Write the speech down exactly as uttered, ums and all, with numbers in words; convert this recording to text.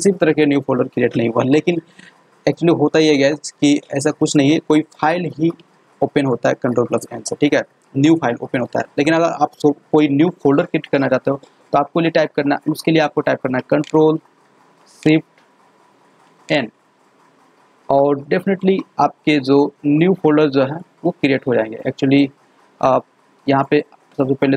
किसी तरह के न्यू फोल्डर क्रिएट नहीं हुआ। लेकिन एक्चुअली होता ही है गैस कि ऐसा कुछ नहीं है, कोई फाइल ही ओपन होता है कंट्रोल प्लस एन से, ठीक है, न्यू फाइल ओपन होता है। लेकिन अगर आप कोई न्यू फोल्डर क्रिएट करना चाहते हो तो आपको लिए टाइप करना, उसके लिए आपको टाइप करना है कंट्रोल शिफ्ट एन, और डेफिनेटली आपके जो न्यू फोल्डर जो है वो क्रिएट हो जाएंगे। एक्चुअली आप यहाँ पे सबसे पहले